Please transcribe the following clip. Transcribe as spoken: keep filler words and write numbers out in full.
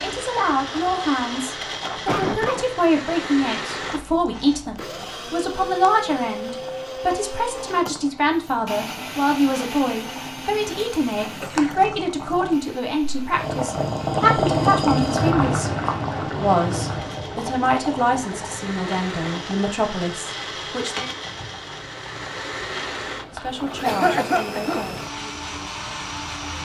It is allowed on all hands, but the primitive way of breaking eggs, before we eat them, was upon the larger end, but His present Majesty's grandfather, while he was a boy, going to eat an egg, and breaking it according to the ancient practice, happened to cut one of his fingers. Was that I might have license to see Mordendo in the metropolis, which the special charge was being